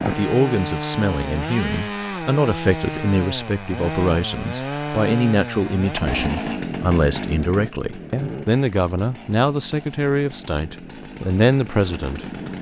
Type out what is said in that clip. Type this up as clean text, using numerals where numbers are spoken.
but the organs of smelling and hearing are not affected in their respective operations by any natural imitation, unless indirectly. Then the Governor, now the Secretary of State, and then the President